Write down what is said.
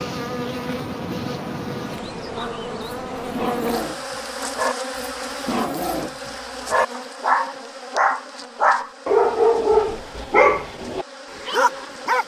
(no speech)